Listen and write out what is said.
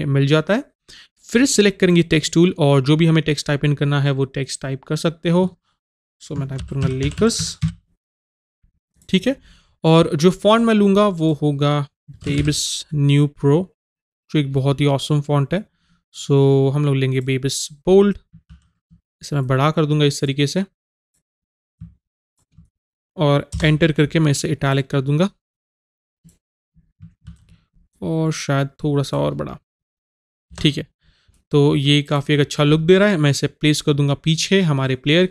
मिल जाता है। फिर सिलेक्ट करेंगे टेक्स्ट टूल और जो भी हमें टेक्स्ट टाइप इन करना है वो टेक्स्ट टाइप कर सकते हो। सो मैं टाइप करूँगा लेकर्स, ठीक है। और जो फॉन्ट मैं लूँगा वो होगा बेबिस न्यू प्रो, जो एक बहुत ही ऑसम फॉन्ट है। सो हम लोग लेंगे बेबिस बोल्ड, इसे मैं बड़ा कर दूंगा इस तरीके से और एंटर करके मैं इसे इटैलिक कर दूंगा और शायद थोड़ा सा और बड़ा, ठीक है। तो ये काफ़ी एक अच्छा लुक दे रहा है। मैं इसे प्लेस कर दूंगा पीछे हमारे प्लेयर